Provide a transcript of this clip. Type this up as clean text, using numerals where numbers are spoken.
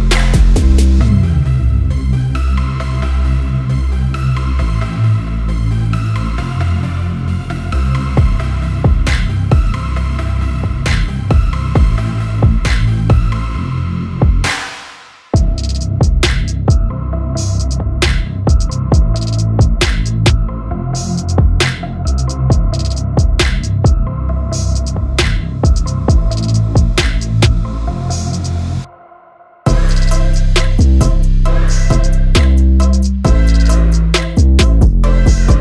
(no speech)